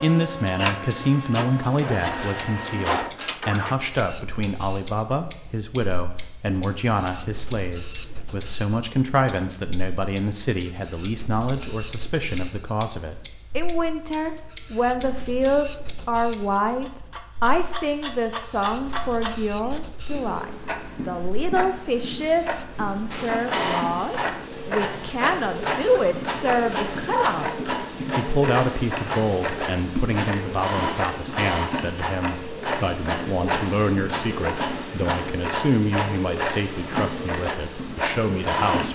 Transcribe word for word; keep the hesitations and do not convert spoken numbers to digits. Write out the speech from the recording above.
In this manner Cassim's melancholy death was concealed, and hushed up between Ali Baba, his widow, and Morgiana, his slave, with so much contrivance that nobody in the city had the least knowledge or suspicion of the cause of it. In winter, when the fields are white, I sing this song for your delight. The little fishes answer us, "We cannot do it, sir, because..." He pulled out a piece of gold, and putting it into Baba Mustapha's hand, said to him, "I do not want to learn your secret, though I can assume you, you might safely trust me with it. Show me the house